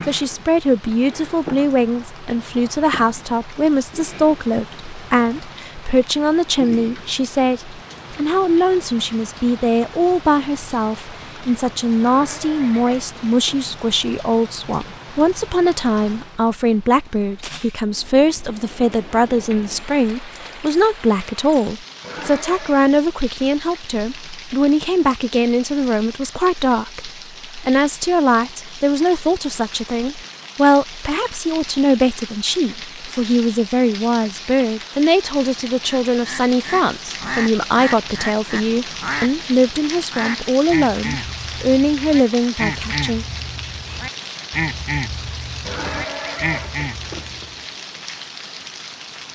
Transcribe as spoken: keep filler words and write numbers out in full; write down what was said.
so she spread her beautiful blue wings and flew to the housetop where Mister Stork lived, and, perching on the chimney, she said, "And how lonesome she must be there all by herself in such a nasty, moist, mushy, squishy old swamp." Once upon a time, our friend Blackbird, who comes first of the feathered brothers in the spring, was not black at all. So Tuck ran over quickly and helped her, but when he came back again into the room it was quite dark, and as to a light, there was no thought of such a thing. Well, perhaps he ought to know better than she, for he was a very wise bird, and they told it to the children of sunny France, from whom I got the tale for you, and lived in her swamp all alone, earning her living by catching.